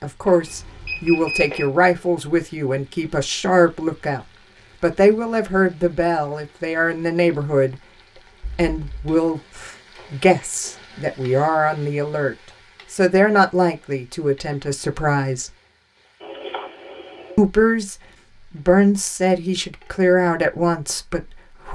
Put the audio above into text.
Of course, you will take your rifles with you and keep a sharp lookout, but they will have heard the bell if they are in the neighborhood and will guess that we are on the alert, so they're not likely to attempt a surprise. Hoopers, Burns said he should clear out at once, but